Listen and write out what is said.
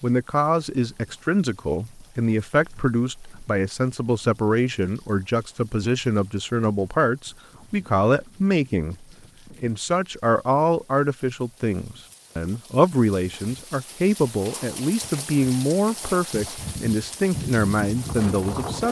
When the cause is extrinsical, and the effect produced by a sensible separation or juxtaposition of discernible parts, we call it making. And such are all artificial things, and of relations are capable at least of being more perfect and distinct in our minds than those of substance.